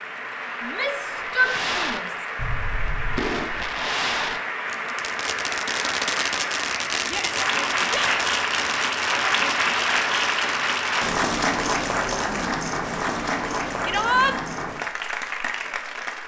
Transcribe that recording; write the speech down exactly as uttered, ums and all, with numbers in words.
Mister Penis. Yes! Yes! Get on!